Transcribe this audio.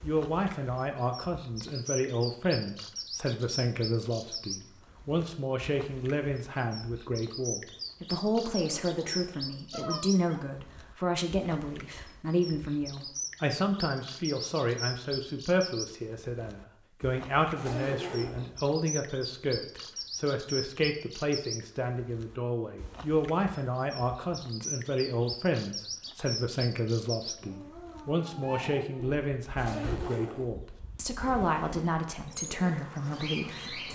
Your wife and I are cousins and very old friends, said Vasenka Veslovsky, once more shaking Levin's hand with great warmth. If the whole place heard the truth from me, it would do no good, for I should get no belief, not even from you. I sometimes feel sorry I'm so superfluous here, said Anna, going out of the nursery and holding up her skirt so as to escape the plaything standing in the doorway. Your wife and I are cousins and very old friends, said Vasenka Veslovsky, once more shaking Levin's hand with great warmth. Mr. Carlyle did not attempt to turn her from her belief.